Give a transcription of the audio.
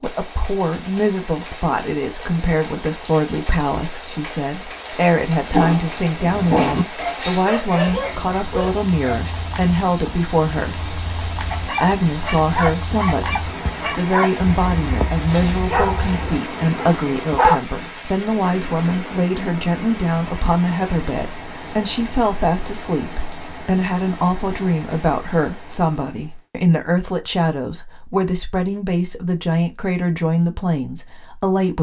"What a poor, miserable spot it is compared with this lordly palace!" she said. Ere it had time to sink down again, the wise woman caught up the little mirror and held it before her. Agnes saw her somebody, the very embodiment of miserable conceit and ugly ill temper. Then the wise woman laid her gently down upon the heather bed, and she fell fast asleep, and had an awful dream about her somebody. In the earth-lit shadows, where the spreading base of the giant crater joined the plains, a light